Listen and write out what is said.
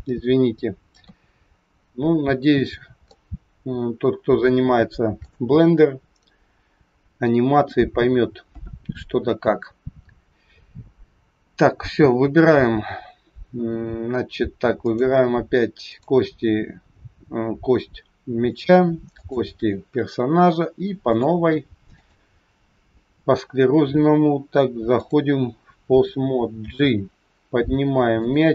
Извините. Ну, надеюсь, тот, кто занимается Blender анимацией, поймет что да как. Так, все, выбираем. Значит, так, выбираем опять кость меча, кости персонажа, и по новой, по склерозному, так, заходим в PosMod G, поднимаем мяч.